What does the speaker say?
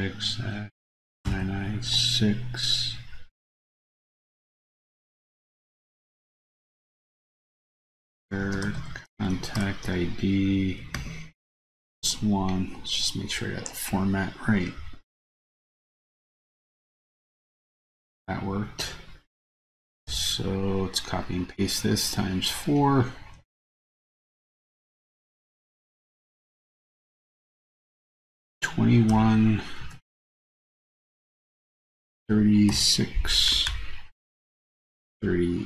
996. Contact ID. This one. Let's just make sure I got the format right. That worked. So let's copy and paste this times 4. $21, $36, $38.